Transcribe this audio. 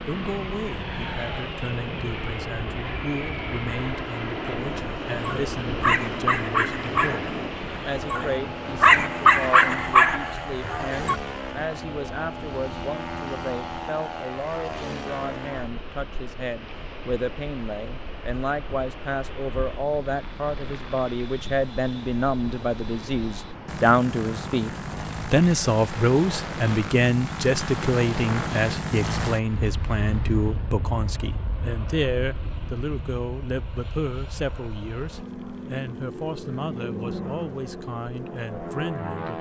"Don't go away," he added, turning to Prince Andrew, who remained in the porch and listened to the general's report. As he prayed, he seemed to fall into a deep sleep, and, as he was afterwards wont to relate, felt a large and broad hand touch his head where the pain lay, and likewise pass over all that part of his body which had been benumbed by the disease, down to his feet. Denísov rose and began gesticulating as he explained his plan to Bolkónski. And there the little girl lived with her several years, and her foster mother was always kind and friendly with